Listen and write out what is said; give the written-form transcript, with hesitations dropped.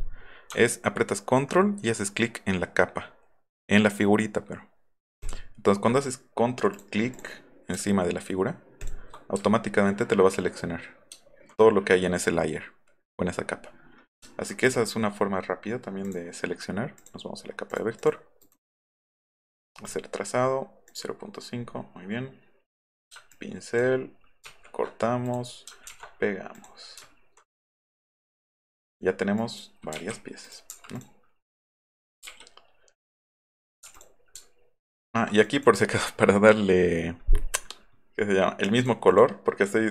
Apretas control y haces clic en la capa, en la figurita, pero. Entonces cuando haces control clic encima de la figura, automáticamente te lo va a seleccionar todo lo que hay en ese layer o en esa capa. Así que esa es una forma rápida también de seleccionar. Nos vamos a la capa de vector, hacer trazado 0.5, muy bien, pincel, cortamos, pegamos. Ya tenemos varias piezas, ¿no? Y aquí por si acaso, para darle, ¿qué se llama? El mismo color, porque estoy